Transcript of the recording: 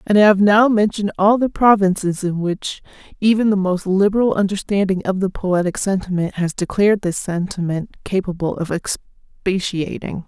And I have now mentioned all the provinces in which even the most liberal understanding of the poetic sentiment has declared this sentiment capable of expatiating.